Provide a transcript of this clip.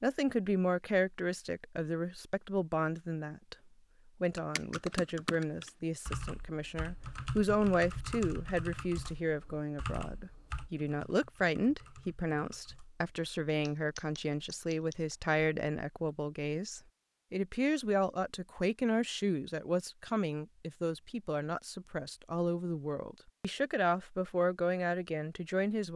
Nothing could be more characteristic of the respectable bond than that, went on, with a touch of grimness, the assistant commissioner, whose own wife, too, had refused to hear of going abroad. "You do not look frightened," he pronounced, after surveying her conscientiously with his tired and equable gaze. "It appears we all ought to quake in our shoes at what's coming if those people are not suppressed all over the world." He shook it off before going out again to join his